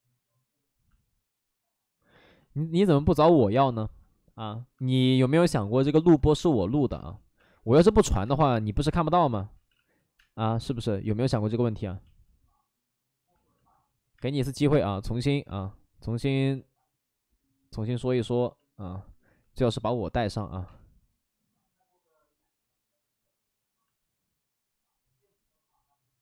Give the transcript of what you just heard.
你怎么不找我要呢？啊，你有没有想过这个录播是我录的啊？我要是不传的话，你不是看不到吗？啊，是不是？有没有想过这个问题啊？给你一次机会啊，重新说一说啊，最好是把我带上啊。